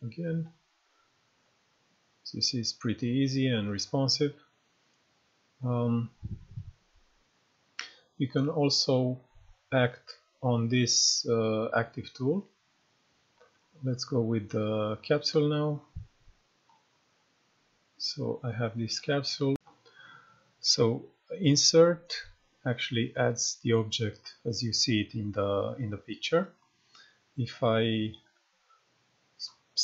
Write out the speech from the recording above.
again. So you see it's pretty easy and responsive. You can also act on this active tool. Let's go with the capsule now. So I have this capsule. So insert actually adds the object as you see it in the picture. If I